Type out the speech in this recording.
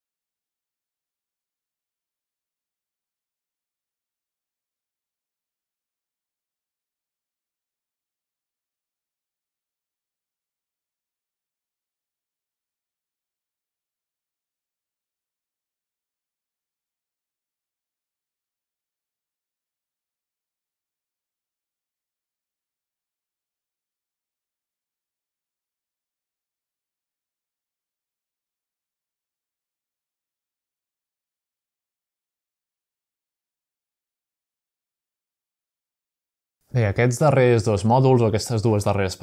Bé, aquests darrers dos mòduls, o aquestes dues darreres